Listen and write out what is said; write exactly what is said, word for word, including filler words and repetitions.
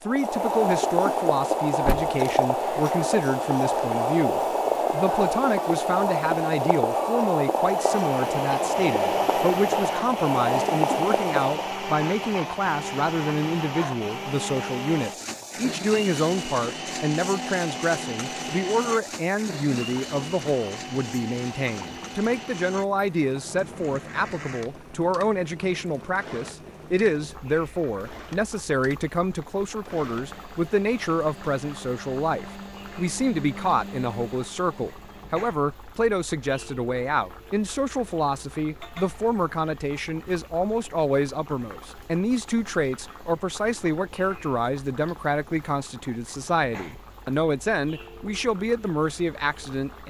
Three typical historic philosophies of education were considered from this point of view. The Platonic was found to have an ideal formally quite similar to that stated, but which was compromised in its working out by making a class rather than an individual the social unit, each doing his own part and never transgressing, the order and unity of the whole would be maintained. To make the general ideas set forth applicable to our own educational practice, it is, therefore, necessary to come to closer quarters with the nature of present social life. We seem to be caught in a hopeless circle. However, Plato suggested a way out. In social philosophy, the former connotation is almost always uppermost, and these two traits are precisely what characterize the democratically constituted society. A know its end, we shall be at the mercy of accident